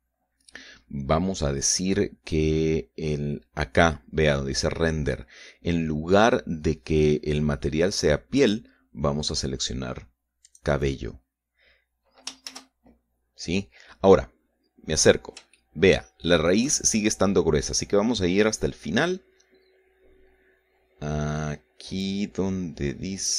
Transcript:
Vamos a decir que acá, vea donde dice render, en lugar de que el material sea piel, vamos a seleccionar cabello. ¿Sí? Ahora, me acerco. Vea, la raíz sigue estando gruesa, así que vamos a ir hasta el final. Aquí donde dice